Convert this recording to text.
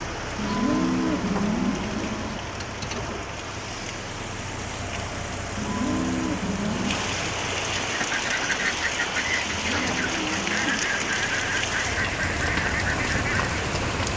(no speech)